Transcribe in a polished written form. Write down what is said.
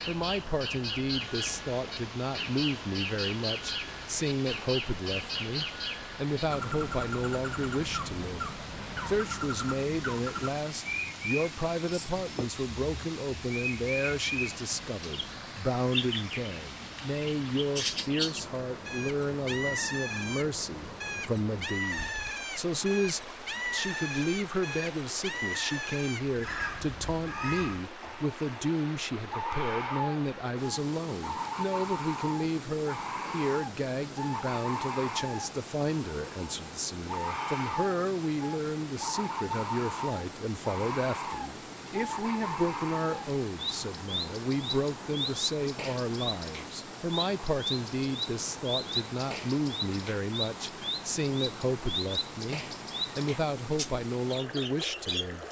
For my part, indeed, this thought did not move me very much, seeing that hope had left me, and without hope I no longer wished to live. Search was made, and at last your private apartments were broken open, and there she was discovered, bound and gagged. May your fierce heart learn a lesson of mercy from the deed. So soon as she could leave her bed of sickness, she came here to taunt me with the doom she had prepared, knowing that I was alone. No, but we can leave her here gagged and bound till they chance to find her, answered the signor. From her we learned the secret of your flight, and followed after you. If we have broken our oaths, said Nana, we broke them to save our lives. For my part, indeed, this thought did not move me very much, seeing that hope had left me, and without hope I no longer wished to live.